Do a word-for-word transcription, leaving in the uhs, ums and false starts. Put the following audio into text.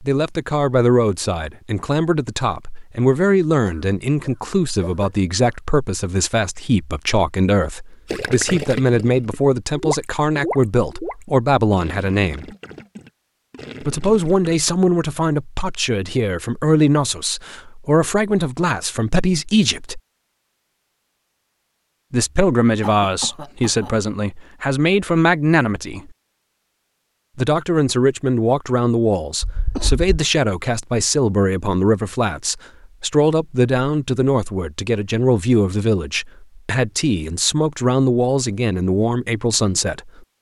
They left the car by the roadside and clambered at the top, and were very learned and inconclusive about the exact purpose of this vast heap of chalk and earth. This heap that men had made before the temples at Karnak were built, or Babylon had a name. But suppose one day someone were to find a potsherd here from early Knossos, or a fragment of glass from Pepi's Egypt. "This pilgrimage of ours," he said presently, "has made for magnanimity." The doctor and Sir Richmond walked round the walls, surveyed the shadow cast by Silbury upon the river flats, strolled up the down to the northward to get a general view of the village, had tea and smoked round the walls again in the warm April sunset.